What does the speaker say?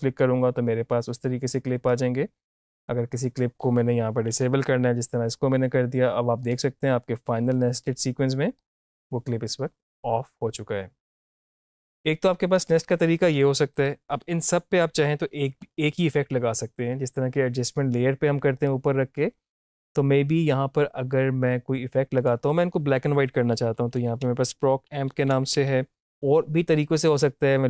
Click करूँगा तो मेरे पास उस तरीके से क्लिप आ जाएंगे। अगर किसी क्लिप को मैंने यहाँ पर डिसेबल करना है, जिस तरह इसको मैंने कर दिया, अब आप देख सकते हैं आपके फाइनल नेस्टेड सीक्वेंस में वो क्लिप इस वक्त ऑफ हो चुका है। एक तो आपके पास नेस्ट का तरीका ये हो सकता है। अब इन सब पे आप चाहें तो एक ही इफेक्ट लगा सकते हैं, जिस तरह के एडजस्टमेंट लेयर पे हम करते हैं ऊपर रख के। तो मे बी यहाँ पर अगर मैं कोई इफेक्ट लगाता हूँ, मैं इनको ब्लैक एंड वाइट करना चाहता हूँ, तो यहाँ पे मेरे पास प्रॉक एम्प के नाम से है। और भी तरीक़ों से हो सकता है, मैं